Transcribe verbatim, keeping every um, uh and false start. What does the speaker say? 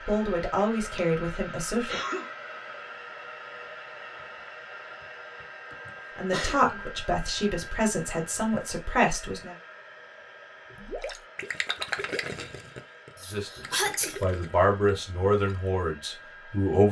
Boldwood always carried with him a social, and the talk which Bathsheba's presence had somewhat suppressed was now resisted by the barbarous northern hordes who over